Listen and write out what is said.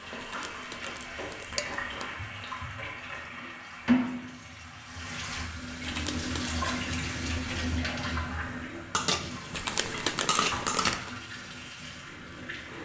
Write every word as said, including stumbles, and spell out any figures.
(no speech)